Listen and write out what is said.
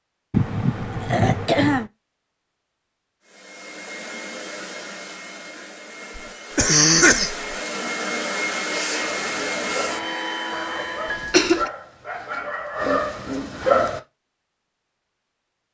(no speech)